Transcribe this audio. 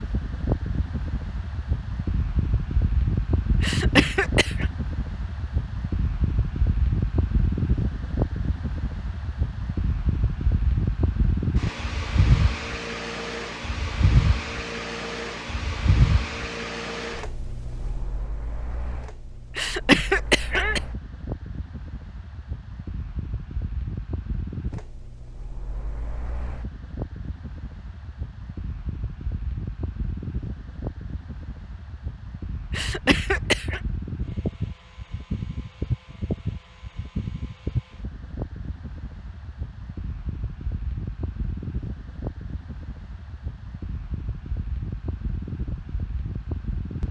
(no speech)